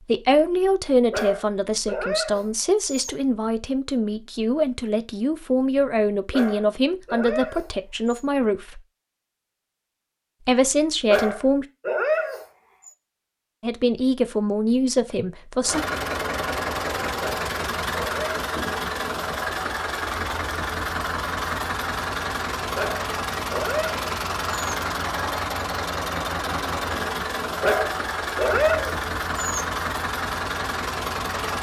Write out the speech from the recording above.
The only alternative under the circumstances is to invite him to meet you and to let you form your own opinion of him under the protection of my roof. Ever since she had informed, had been eager for more news of him, for some